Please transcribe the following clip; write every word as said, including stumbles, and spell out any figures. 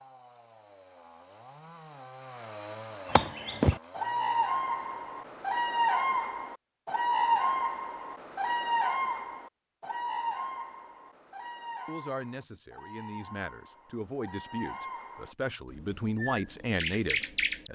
Rules are necessary in these matters to avoid disputes, especially between whites and natives.